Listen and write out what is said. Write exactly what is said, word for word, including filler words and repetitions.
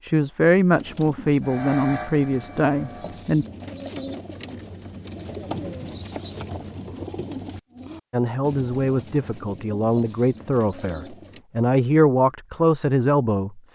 She was very much more feeble than on the previous day, and and held his way with difficulty along the great thoroughfare, and I here walked close at his elbow,